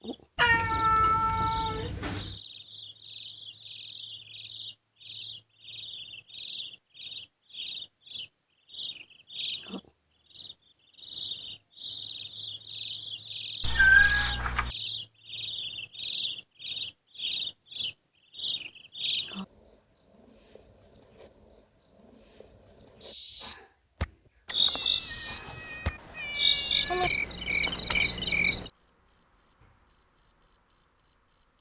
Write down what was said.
(no speech)